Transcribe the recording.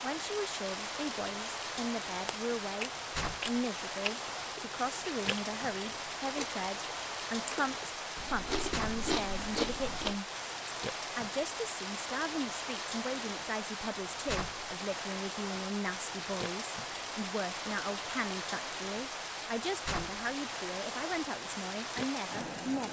When she was sure the 3 boys in the bed were awake and miserable, she crossed the room with a hurried, heavy tread, and clumped down the stairs into the kitchen. "I'd just as soon starve in the streets and wade in its icy puddles too, as live here with you and your nasty boys, and work in that old canning factory. I just wonder how you'd feel if I went out this morning and never